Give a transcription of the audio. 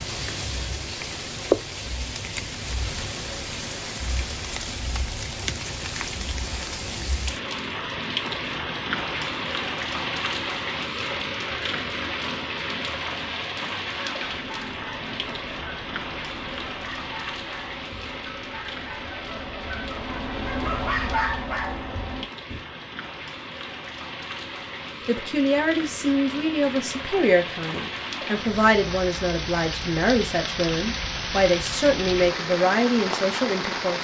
The peculiarity seemed really of a superior kind, and provided one is not obliged to marry such women, why they certainly make a variety in social intercourse.